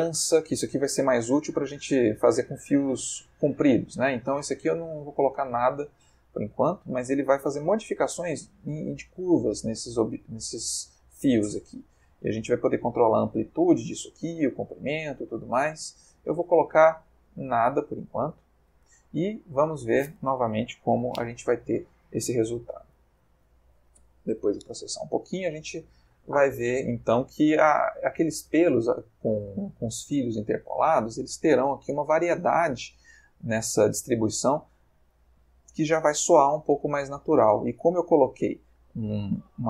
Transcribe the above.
que isso aqui vai ser mais útil para a gente fazer com fios compridos, né? Então esse aqui eu não vou colocar nada por enquanto, mas ele vai fazer modificações de curvas nesses fios aqui. E a gente vai poder controlar a amplitude disso aqui, o comprimento e tudo mais. Eu vou colocar nada por enquanto e vamos ver novamente como a gente vai ter esse resultado. Depois de processar um pouquinho, a gente vai ver então que aqueles pelos com os fios interpolados, eles terão aqui uma variedade nessa distribuição que já vai soar um pouco mais natural. E como eu coloquei uma